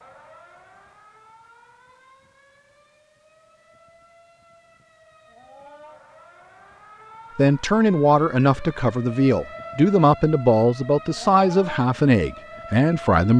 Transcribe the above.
Then turn in water enough to cover the veal. Do them up into balls about the size of half an egg and fry them